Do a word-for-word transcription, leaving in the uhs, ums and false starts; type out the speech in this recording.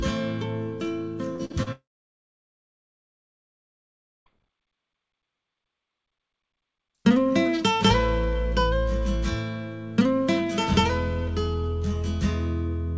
(no speech)